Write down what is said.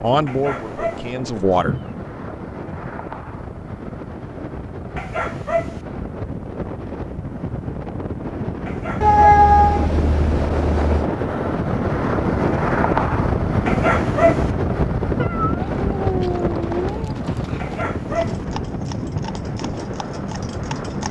On board with cans of water.